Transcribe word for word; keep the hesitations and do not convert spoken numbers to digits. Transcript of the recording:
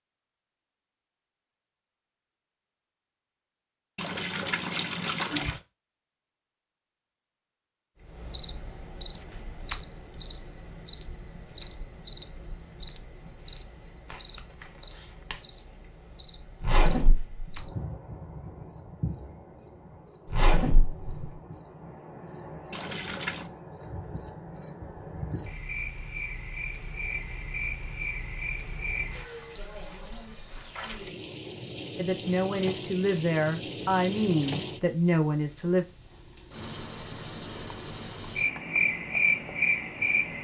That no one is to live there. I mean that no one is to live